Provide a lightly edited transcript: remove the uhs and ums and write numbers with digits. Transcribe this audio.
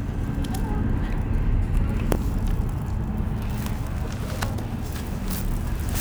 (no speech)